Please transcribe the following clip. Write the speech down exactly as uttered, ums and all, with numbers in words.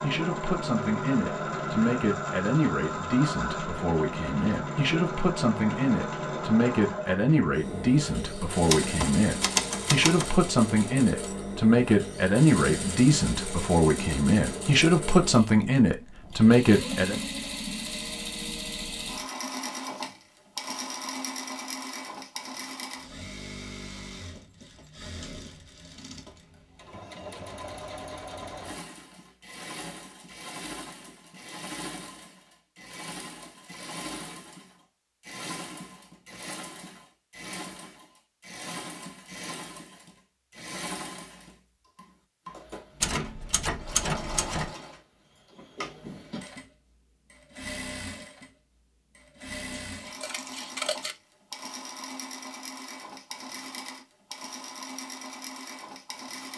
He should have put something in it to make it, at any rate, decent before we came in. He should have put something in it to make it, at any rate, decent before we came in. He should have put something in it to make it, at any rate, decent before we came in. He should have put something in it to make it, at any